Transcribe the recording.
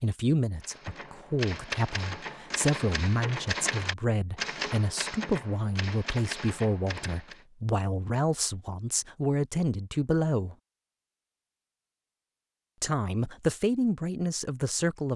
In a few minutes, a cold apple, several manchets of bread, and a stoup of wine were placed before Walter, while Ralph's wants were attended to below. Time, the fading brightness of the circle of